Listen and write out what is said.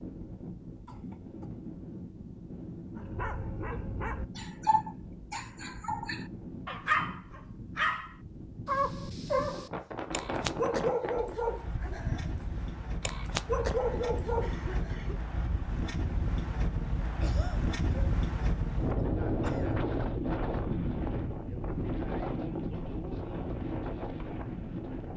(no speech)